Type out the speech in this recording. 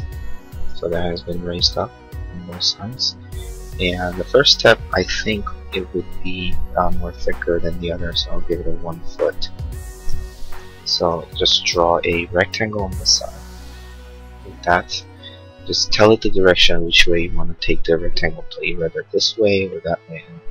So that has been raised up on both sides. And the first step, I think it would be more thicker than the other, so I'll give it a 1 foot. So just draw a rectangle on the side. With that, just tell it the direction which way you want to take the rectangle plate, whether this way or that way.